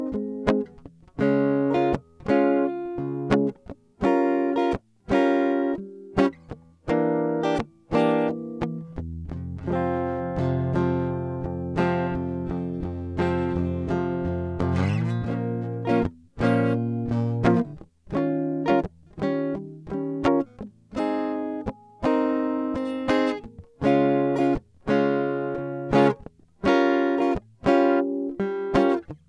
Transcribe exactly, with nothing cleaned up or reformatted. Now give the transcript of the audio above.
(no speech)